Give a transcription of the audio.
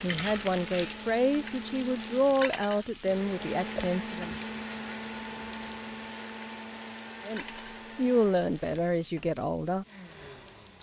He had one great phrase which he would drawl out at them with the accents of a... "You'll learn better as you get older."